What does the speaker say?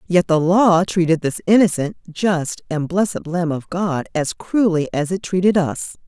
Yet the law treated this innocent, just, and blessed Lamb of God as cruelly as it treated us.